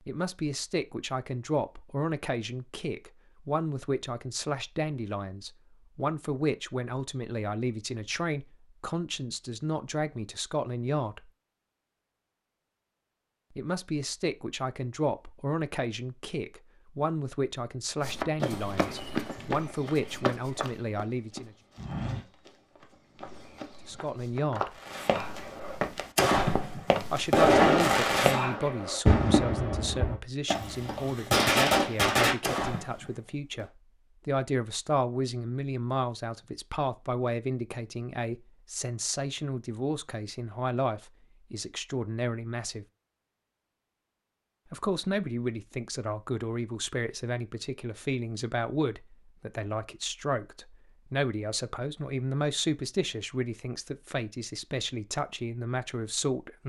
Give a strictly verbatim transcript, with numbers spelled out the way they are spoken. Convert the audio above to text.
It must be a stick which I can drop, or on occasion kick, one with which I can slash dandelions, one for which, when ultimately I leave it in a train, conscience does not drag me to Scotland Yard. It must be a stick which I can drop, or on occasion kick, one with which I can slash dandelions, one for which, when ultimately I leave it in a Scotland Yard. I should like to believe that tiny bodies sort themselves into certain positions in order that the Valkyrie may be kept in touch with the future. The idea of a star whizzing a million miles out of its path by way of indicating a sensational divorce case in high life is extraordinarily massive. Of course, nobody really thinks that our good or evil spirits have any particular feelings about wood, that they like it stroked. Nobody, I suppose, not even the most superstitious, really thinks that fate is especially touchy in the matter of salt